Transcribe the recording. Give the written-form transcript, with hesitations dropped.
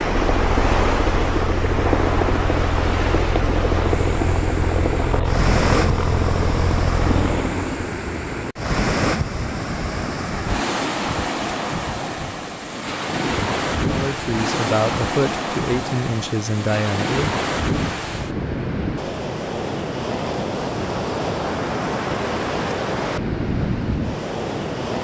Trees about 1 foot to 18 inches in diameter.